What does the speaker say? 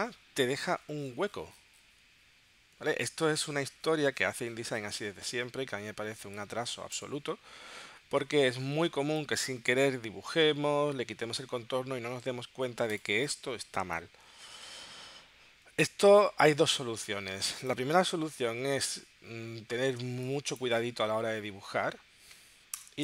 te deja un hueco. ¿Vale? Esto es una historia que hace InDesign así desde siempre y que a mí me parece un atraso absoluto, porque es muy común que sin querer dibujemos, le quitemos el contorno y no nos demos cuenta de que esto está mal. Esto hay dos soluciones. La primera solución es tener mucho cuidadito a la hora de dibujar.